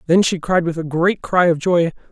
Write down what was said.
Then she cried with a great cry of joy,